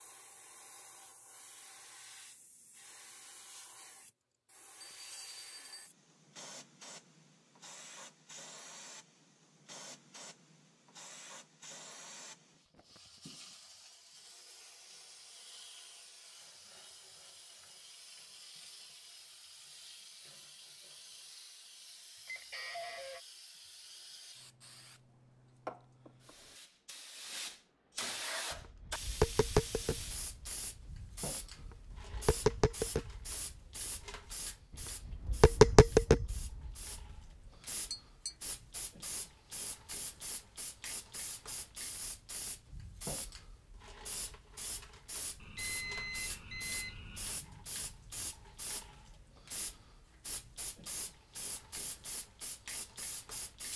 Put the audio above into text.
(no speech)